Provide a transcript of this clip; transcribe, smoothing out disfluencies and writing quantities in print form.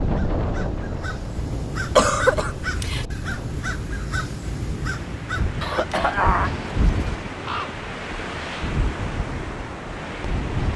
(no speech)